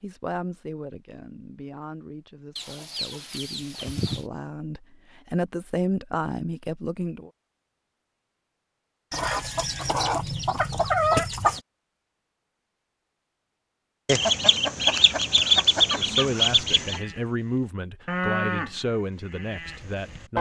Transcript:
He swam seaward again, beyond reach of the surf that was beating against the land, and at the same time he kept looking toward. So elastic, and his every movement glided so into the next that